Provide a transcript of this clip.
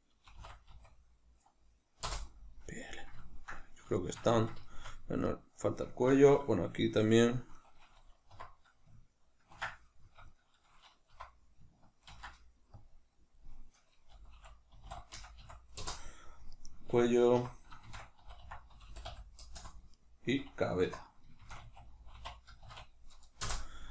Bien. Yo creo que están. Bueno, falta el cuello. Bueno, aquí también. Cuello y cabeza.